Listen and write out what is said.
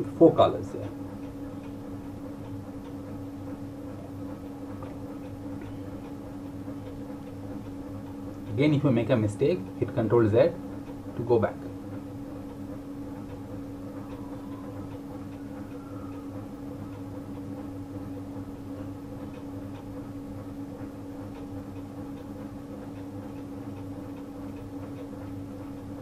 4 colors there. Again, if you make a mistake, hit Ctrl Z to go back.